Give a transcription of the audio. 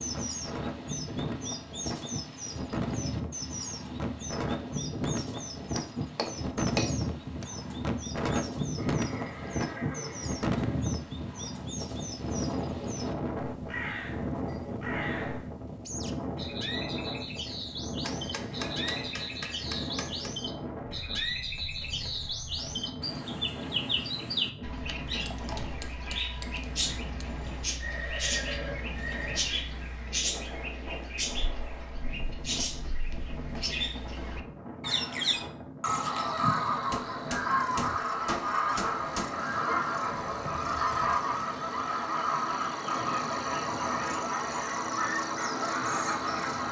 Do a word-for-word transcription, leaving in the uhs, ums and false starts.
(no speech)